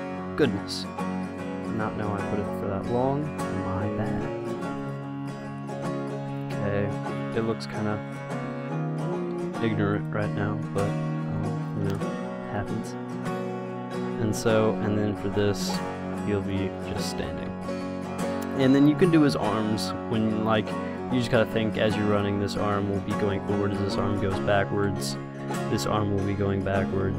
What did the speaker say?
Goodness. Did not know I put it for that long. My bad. Okay, it looks kind of ignorant right now, but, you know, it happens. And then for this, he'll be just standing. And then you can do his arms when, like, you just gotta think as you're running, this arm will be going forward, as this arm goes backwards, this arm will be going backwards,